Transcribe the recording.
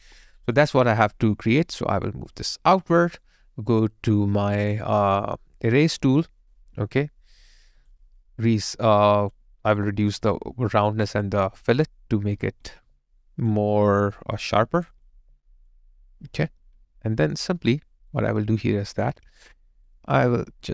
So that's what I have to create. So I will move this outward, go to my erase tool. Okay. I will reduce the roundness and the fillet to make it more sharper. Okay. And then simply what I will do here is that I will